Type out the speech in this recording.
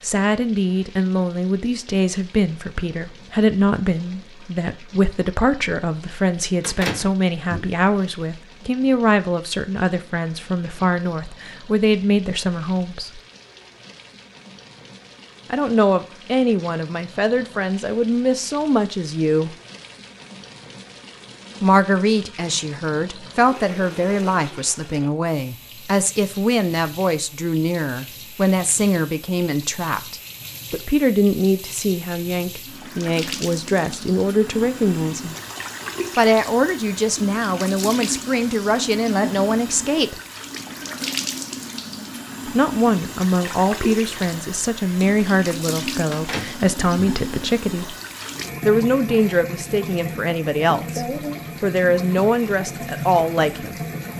Sad indeed and lonely would these days have been for Peter, had it not been that with the departure of the friends he had spent so many happy hours with, came the arrival of certain other friends from the far north, where they had made their summer homes. I don't know of any one of my feathered friends I would miss so much as you. Marguerite, as she heard, felt that her very life was slipping away, as if when that voice drew nearer, when that singer became entrapped. But Peter didn't need to see how Yank was dressed in order to recognize him. But I ordered you just now when the woman screamed to rush in and let no one escape. Not one among all Peter's friends is such a merry-hearted little fellow as Tommy Tit the Chickadee. There was no danger of mistaking him for anybody else, for there is no one dressed at all like him.